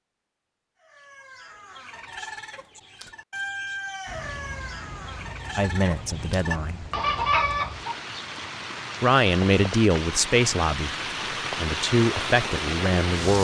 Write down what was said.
5 minutes of the deadline. Ryan made a deal with Space Lobby, and the two effectively ran the world.